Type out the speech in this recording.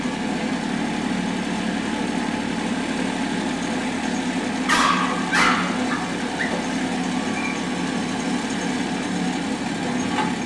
(no speech)